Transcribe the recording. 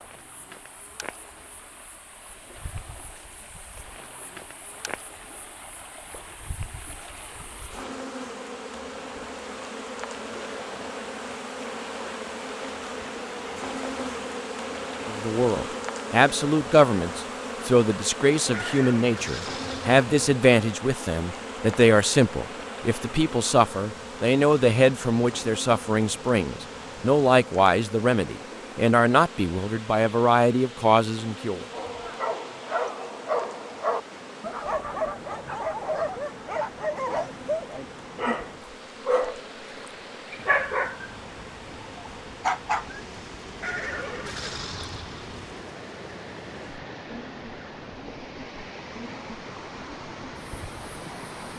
The world, absolute governments, through the disgrace of human nature, have this advantage with them, that they are simple. If the people suffer, they know the head from which their suffering springs, know likewise the remedy, and are not bewildered by a variety of causes and cures.